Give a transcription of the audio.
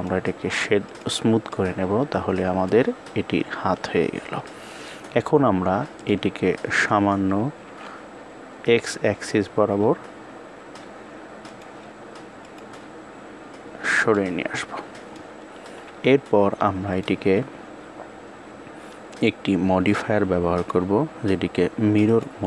আমরা এটাকে স্মুথ করে নেব, তাহলে আমাদের এটি হাত হয়ে গেল। এখন আমরা এটিকে সামান্য এক্স অ্যাক্সিস বরাবর সরিয়ে নিয়ে আসব। এরপর আমরা এটিকে একটি মডিফায়ার ব্যবহার করব, যেটিকে মিরর